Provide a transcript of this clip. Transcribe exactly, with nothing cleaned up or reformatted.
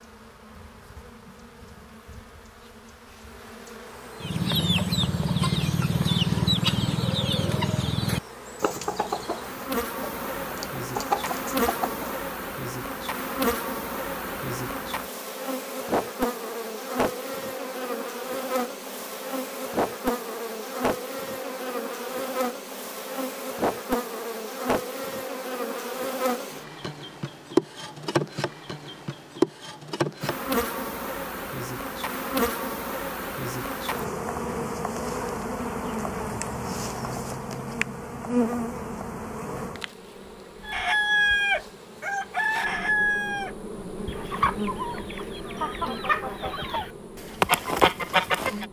(no speech)